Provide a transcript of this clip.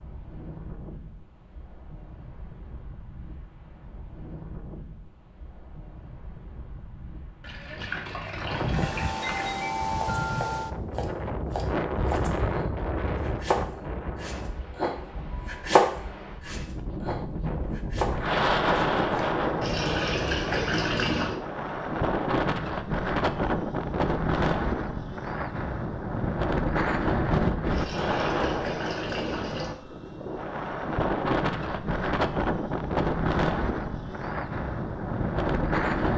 (no speech)